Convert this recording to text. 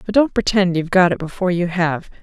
But don't pretend you've got it before you have.